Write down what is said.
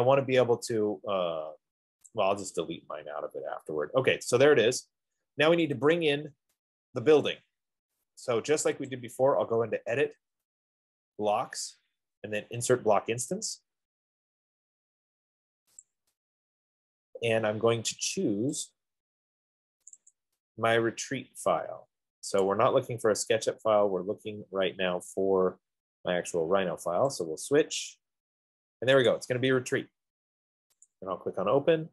I want to be able to, well, I'll just delete mine out of it afterward. Okay, so there it is. Now we need to bring in the building. So just like we did before, I'll go into Edit, Blocks, and then Insert Block Instance. And I'm going to choose my retreat file. So we're not looking for a SketchUp file. We're looking right now for my actual Rhino file. So we'll switch. And there we go. It's going to be retreat. And I'll click on Open.